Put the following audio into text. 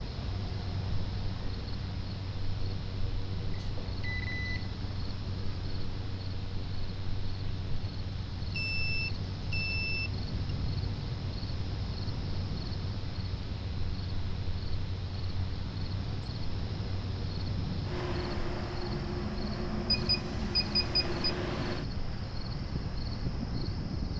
(no speech)